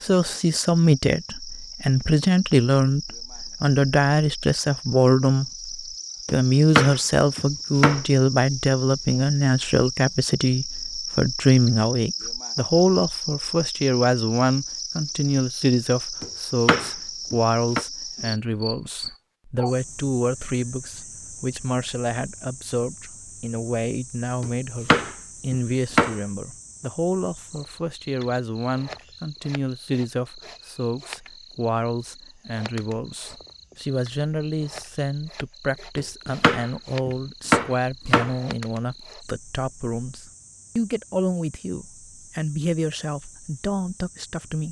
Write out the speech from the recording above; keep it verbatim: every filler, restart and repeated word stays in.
So she submitted and presently learned, under dire stress of boredom, to amuse herself a good deal by developing a natural capacity for dreaming awake. The whole of her first year was one continual series of sulks, quarrels, and revolts. There were two or three books which Marcella had absorbed in a way it now made her envious to remember. The whole of her first year was one continual series of sulks, quarrels, and revolts. She was generally sent to practice on an old square piano in one of the top rooms. You get along with you and behave yourself. Don't talk stuff to me.